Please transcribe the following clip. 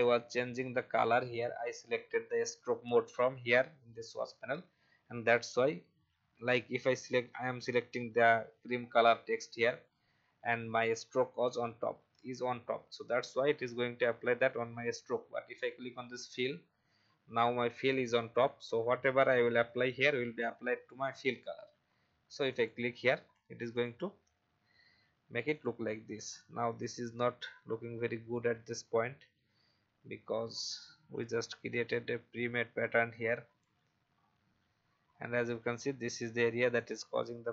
was changing the color here. I selected the stroke mode from here in the swatch panel, and that's why, like if I am selecting the cream color text here, and my stroke was on top, so that's why it is going to apply that on my stroke. But if I click on this fill, now my fill is on top, so whatever I will apply here will be applied to my fill color. So if I click here, it is going to make it look like this. Now this is not looking very good at this point, because we just created a pre-made pattern here, and as you can see, this is the area that is causing the